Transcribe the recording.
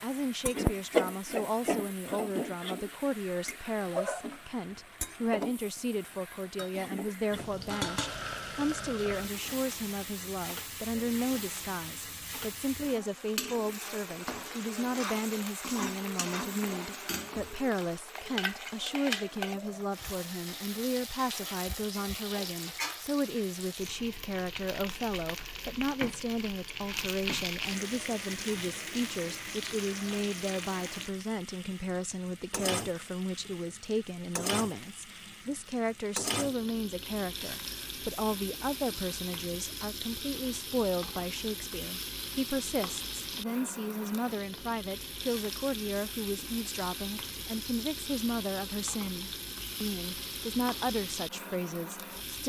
As in Shakespeare's drama, so also in the older drama, the courtiers, Perillus, Kent, who had interceded for Cordelia and was therefore banished, comes to Lear and assures him of his love, but under no disguise, but simply as a faithful old servant who does not abandon his king in a moment of need. But Perillus, Kent, assures the king of his love toward him, and Lear, pacified, goes on to Regan. So it is with the chief character, Othello, but notwithstanding its alteration and the disadvantageous features which it is made thereby to present in comparison with the character from which it was taken in the romance, this character still remains a character, but all the other personages are completely spoiled by Shakespeare. He persists, then sees his mother in private, kills a courtier who was eavesdropping, and convicts his mother of her sin. Bean does not utter such phrases.